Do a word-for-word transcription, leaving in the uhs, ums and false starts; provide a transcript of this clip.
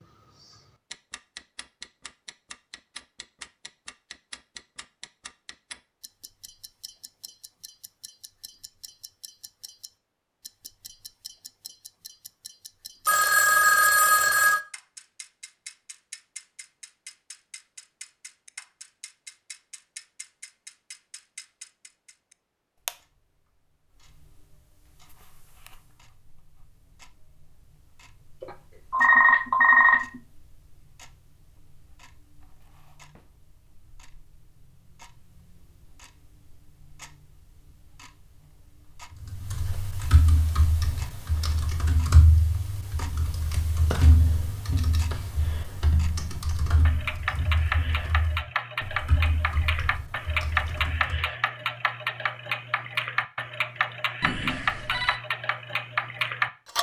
(no speech)